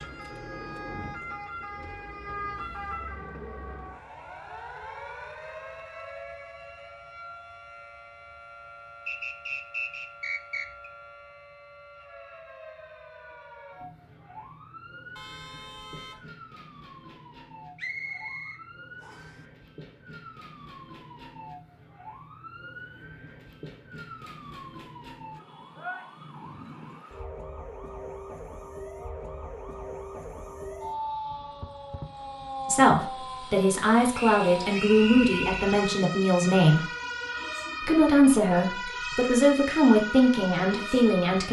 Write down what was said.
Himself, that his eyes clouded and grew moody at the mention of Neil's name. Could not answer her, but was overcome with thinking and feeling and